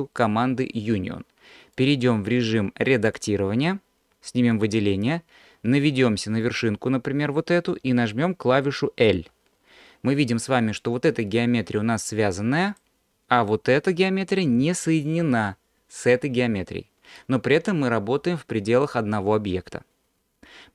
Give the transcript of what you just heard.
команды Union. Перейдем в режим редактирования, снимем выделение, наведемся на вершинку, например, вот эту, и нажмем клавишу L. Мы видим с вами, что вот эта геометрия у нас связанная, а вот эта геометрия не соединена с этой геометрией. Но при этом мы работаем в пределах одного объекта.